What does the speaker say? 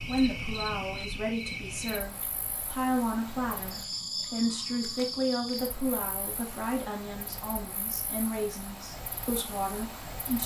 When the pulau is ready to be served, pile on a platter, then strew thickly over the pulau the fried onions, almonds, and raisins, rose water,